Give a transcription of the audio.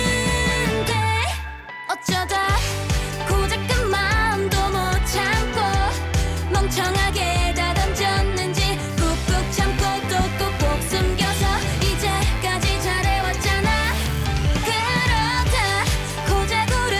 (no speech)